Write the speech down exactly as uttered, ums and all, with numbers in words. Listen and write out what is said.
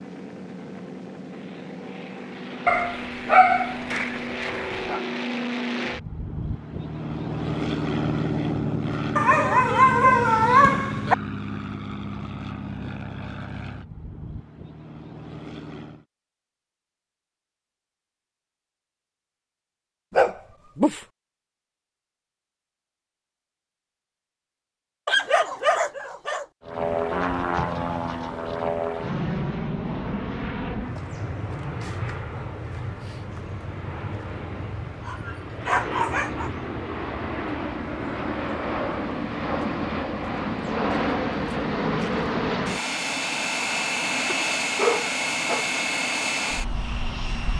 Buf.